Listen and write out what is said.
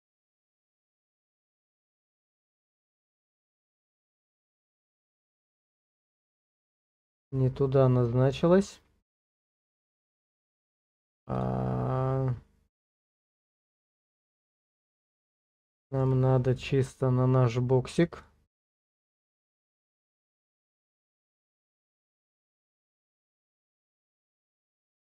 Не туда назначилась. Нам надо чисто на наш боксик.